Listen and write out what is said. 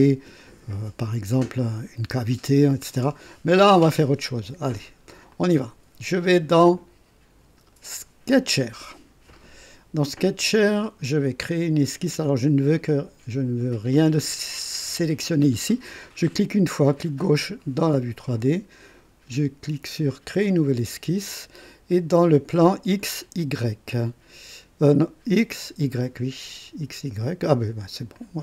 par exemple une cavité, etc. Mais là, on va faire autre chose. Allez, on y va. Je vais dans Sketcher. Dans Sketcher, je vais créer une esquisse. Alors, je ne veux rien de sélectionner ici. Je clique une fois, clic gauche dans la vue 3D. Je clique sur Créer une nouvelle esquisse. Et dans le plan X, Y. Non, X, Y, oui. X, Y. Ah ben c'est bon.